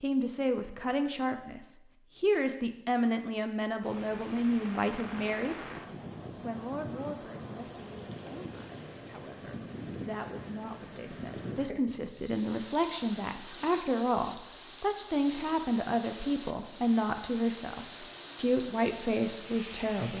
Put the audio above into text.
came to say with cutting sharpness, "Here is the eminently amenable nobleman you might have married." When Lord Warburton left the however, that was not what they said. This consisted in the reflection that, after all, such things happen to other people, and not to herself. Cute white face was terrible.